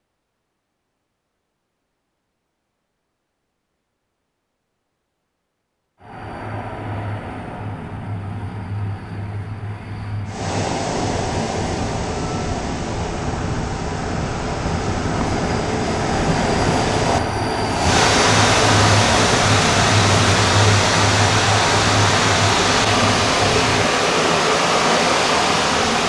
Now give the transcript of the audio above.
(no speech)